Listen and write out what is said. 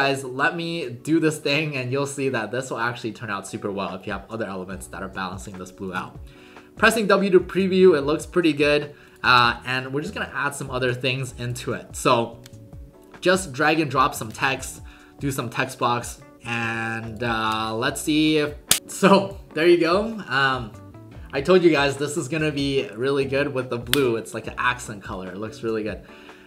Guys, let me do this thing and you'll see that this will actually turn out super well if you have other elements that are balancing this blue out. Pressing W to preview, it looks pretty good. And we're just gonna add some other things into it. So just drag and drop some text, do some text box, and let's see if... So there you go. I told you guys this is gonna be really good with the blue. It's like an accent color. It looks really good.